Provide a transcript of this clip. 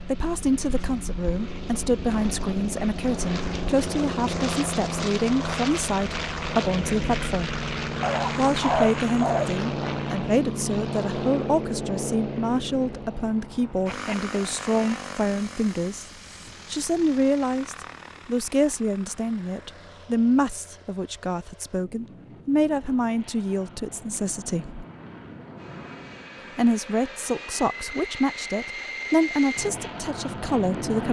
They passed into the concert room and stood behind screens and a curtain, close to a half-dozen steps leading from the side up onto the platform. While she played the hymn theme, and played it so that a whole orchestra seemed marshalled upon the keyboard under those strong, firm fingers, she suddenly realized, though scarcely understanding it, the must of which Garth had spoken, and made up her mind to yield to its necessity. And his red silk socks, which matched it, lent an artistic touch of colour to the